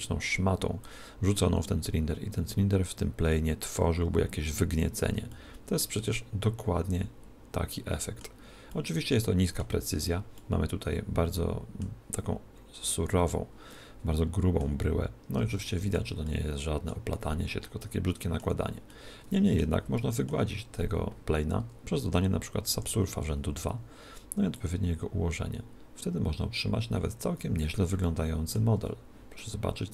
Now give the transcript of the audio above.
szmatą rzuconą w ten cylinder i ten cylinder w tym planie tworzyłby jakieś wygniecenie. To jest przecież dokładnie taki efekt. Oczywiście jest to niska precyzja. Mamy tutaj bardzo taką surową, bardzo grubą bryłę. No i oczywiście widać, że to nie jest żadne oplatanie się, tylko takie brzydkie nakładanie. Niemniej jednak można wygładzić tego plane'a przez dodanie na przykład subsurfa rzędu 2, no i odpowiednie jego ułożenie. Wtedy można utrzymać nawet całkiem nieźle wyglądający model. Proszę zobaczyć,